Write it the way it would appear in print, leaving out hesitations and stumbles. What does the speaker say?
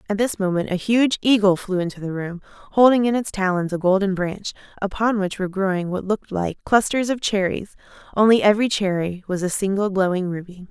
At this moment, a huge eagle flew into the room, holding in its talons a golden branch, upon which were growing what looked like clusters of cherries, only every cherry was a single glowing ruby.